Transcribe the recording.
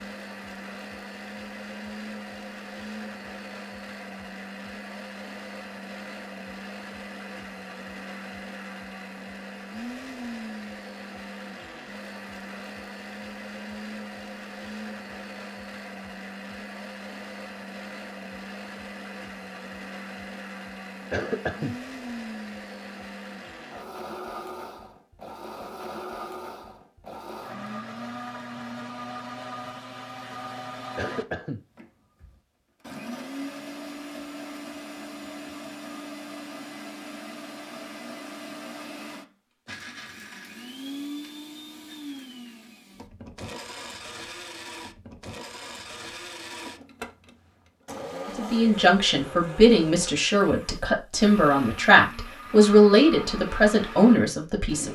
The injunction forbidding Mr. Sherwood to cut timber on the tract was related to the present owners of the piece of